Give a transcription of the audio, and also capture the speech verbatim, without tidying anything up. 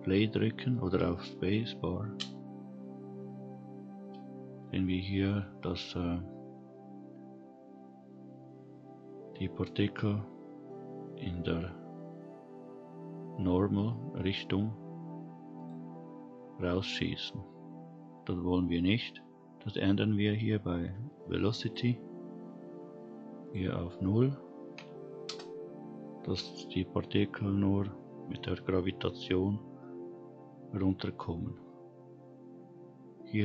Play drücken oder auf Spacebar, sehen wir hier, dass äh, die Partikel in der Normal Richtung rausschießen. Das wollen wir nicht. Das ändern wir hier bei Velocity hier auf null, dass die Partikel nur mit der Gravitation runterkommen.